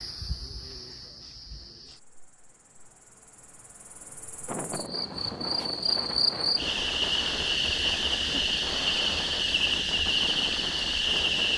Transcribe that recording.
(no speech)